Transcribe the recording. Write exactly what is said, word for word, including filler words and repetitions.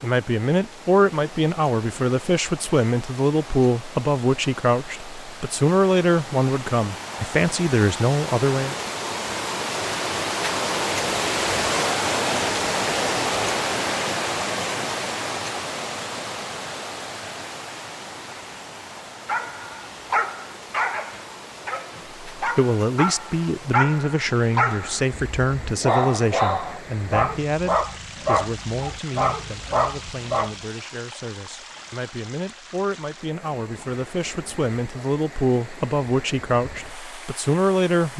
It might be a minute, or it might be an hour before the fish would swim into the little pool above which he crouched. But sooner or later, one would come. I fancy there is no other way. It will at least be the means of assuring your safe return to civilization, and that, he added, is worth more to me than all the planes in the British Air Service. It might be a minute, or it might be an hour before the fish would swim into the little pool above which he crouched. But sooner or later,